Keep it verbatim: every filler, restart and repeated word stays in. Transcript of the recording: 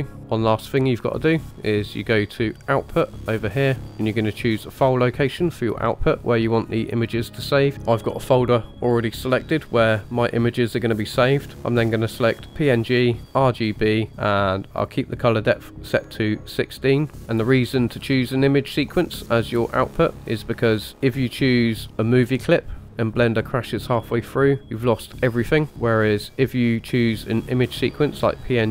One last thing you've got to do is you go to output over here and you're going to choose a file location for your output where you want the images to save. I've got a folder already selected where my images are going to be saved. I'm then going to select P N G, R G B, and I'll keep the color depth set to sixteen. And the reason to choose an image sequence as your output is because if you choose a movie clip and Blender crashes halfway through, you've lost everything, whereas if you choose an image sequence like P N G